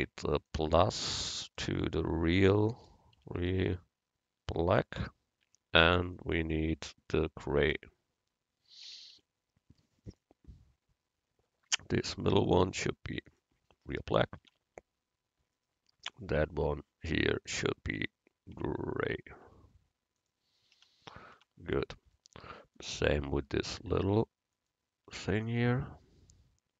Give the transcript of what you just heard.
the plus to the real black, and we need the gray. This middle one should be real black. That one here should be gray. Good. Same with this little thing here.